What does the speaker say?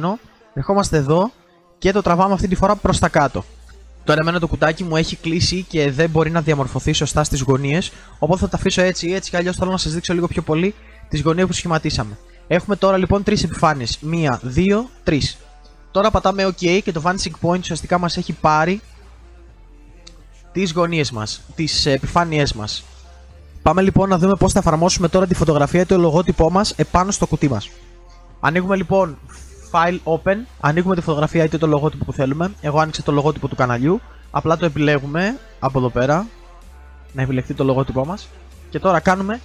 Ερχόμαστε εδώ και το τραβάμε αυτή τη φορά προς τα κάτω. Τώρα εμένα το κουτάκι μου έχει κλείσει και δεν μπορεί να διαμορφωθεί σωστά στις γωνίες, οπότε θα τα αφήσω έτσι κι αλλιώς θέλω να σας δείξω λίγο πιο πολύ τις γωνίες που σχηματίσαμε. Έχουμε τώρα λοιπόν 3 επιφάνειες. 1, 2, 3. Τώρα πατάμε OK και το Vanishing Point ουσιαστικά μας έχει πάρει τις γωνίες μας, τις επιφάνειές μας. Πάμε λοιπόν να δούμε πώς θα εφαρμόσουμε τώρα τη φωτογραφία ή το λογότυπό μας επάνω στο κουτί μας. Ανοίγουμε λοιπόν File Open, ανοίγουμε τη φωτογραφία είτε το λογότυπο που θέλουμε. Εγώ άνοιξα το λογότυπο του καναλιού, απλά το επιλέγουμε από εδώ πέρα, να επιλεχθεί το λογότυπό μας. Και τώρα κάνουμε